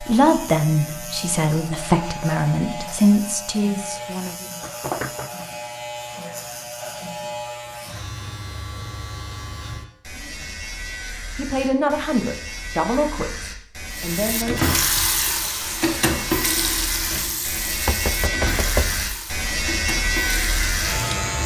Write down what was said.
Love, then, she said with affected merriment, since 'tis one of you. He played another 100, double or quits, and then they...